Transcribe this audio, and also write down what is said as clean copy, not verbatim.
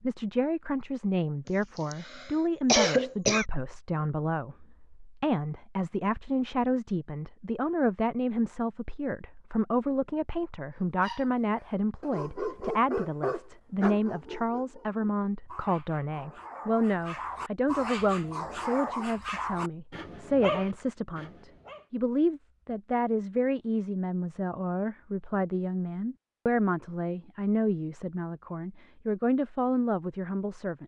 Mr. Jerry Cruncher's name, therefore, duly embellished the doorposts down below. And, as the afternoon shadows deepened, the owner of that name himself appeared, from overlooking a painter whom Dr. Manette had employed to add to the list the name of Charles Evrémonde, called Darnay. Well, no, I don't overwhelm you. Say what you have to tell me. Say it, I insist upon it. You believe that is very easy, Mademoiselle Aure, replied the young man. Beware, Montalais, I know you, said Malicorne. You are going to fall in love with your humble servant.